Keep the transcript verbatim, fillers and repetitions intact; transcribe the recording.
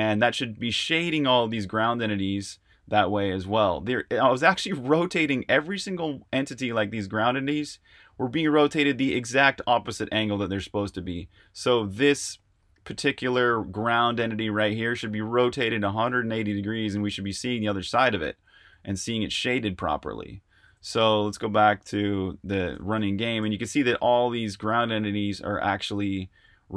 And that should be shading all of these ground entities that way as well. There, I was actually rotating every single entity, like these ground entities were being rotated the exact opposite angle that they're supposed to be. So this particular ground entity right here should be rotated one hundred eighty degrees, and we should be seeing the other side of it and seeing it shaded properly. So let's go back to the running game, and you can see that all these ground entities are actually